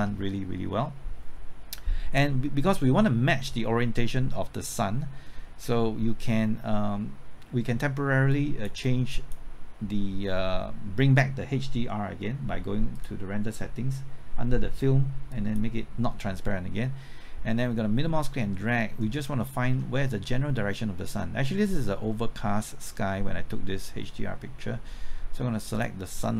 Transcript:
done really, really well. And because we want to match the orientation of the sun, so you can we can temporarily change the bring back the HDR again by going to the render settings under the film and then make it not transparent again. And then we're going to minimize, click and drag. We just want to find where's the general direction of the sun. Actually, this is an overcast sky when I took this HDR picture. So I'm going to select the sun